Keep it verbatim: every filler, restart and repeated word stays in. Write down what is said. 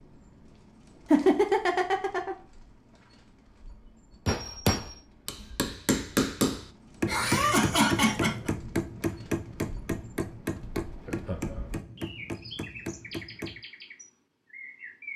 (no speech)